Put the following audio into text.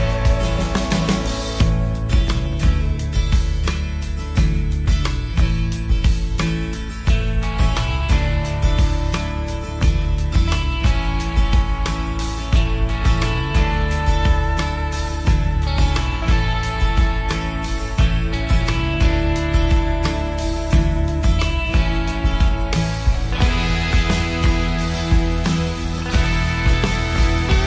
(no speech)